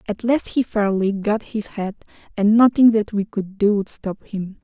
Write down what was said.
At last he fairly got his head, and nothing that we could do would stop him.